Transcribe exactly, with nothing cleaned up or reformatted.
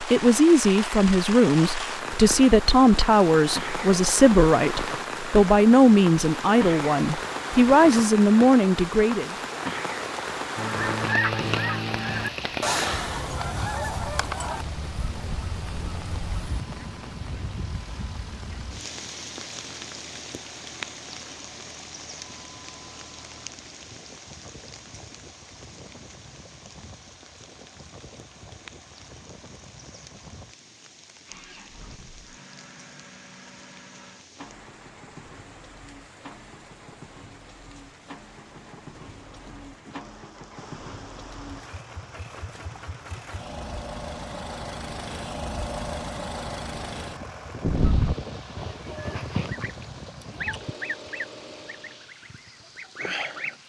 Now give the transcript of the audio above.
It was easy, from his rooms, to see that Tom Towers was a sybarite, though by no means an idle one. He rises in the morning degraded.